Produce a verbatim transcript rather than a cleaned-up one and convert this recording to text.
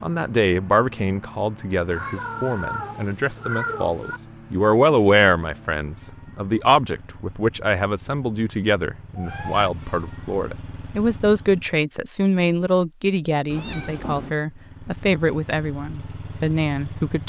On that day Barbicane called together his four men and addressed them as follows. "You are well aware, my friends, of the object with which I have assembled you together in this wild part of Florida." It was those good traits that soon made little Giddy Gaddy, as they called her, a favorite with everyone, said Nan, who could